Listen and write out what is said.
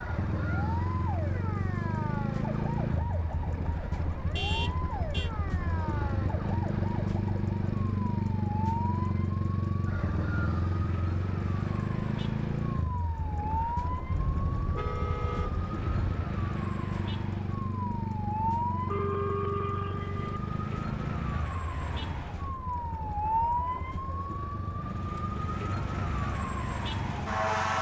(no speech)